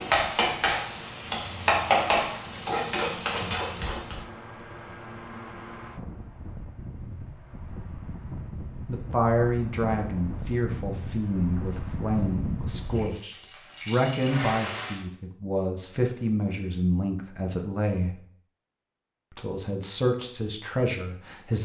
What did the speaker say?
The fiery dragon, fearful fiend with flame, was scorched. Reckoned by feet, it was 50 measures in length as it lay. Turtles had searched his treasure, his